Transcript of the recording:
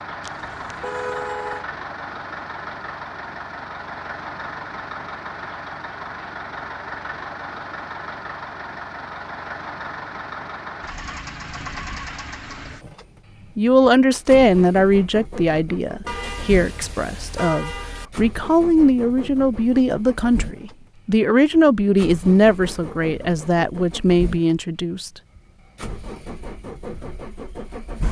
You will understand that I reject the idea, here expressed, of recalling the original beauty of the country. The original beauty is never so great as that which may be introduced.